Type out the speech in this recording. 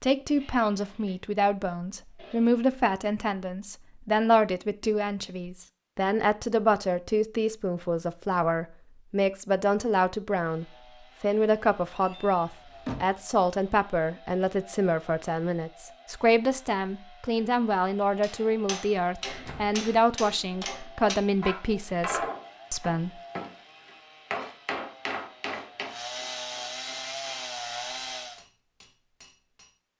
Take 2 pounds of meat without bones, remove the fat and tendons, then lard it with 2 anchovies. Then add to the butter 2 teaspoonfuls of flour. Mix but don't allow to brown. Thin with a cup of hot broth. Add salt and pepper and let it simmer for 10 minutes. Scrape the stem, clean them well in order to remove the earth, and without washing, cut them in big pieces. Spin.